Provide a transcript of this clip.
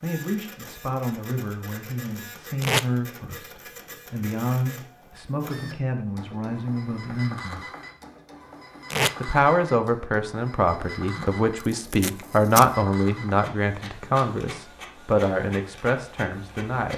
They had reached the spot on the river where he had seen her first, and beyond, the smoke of the cabin was rising above the mountain. The powers over person and property of which we speak are not only not granted to Congress, but are in express terms denied.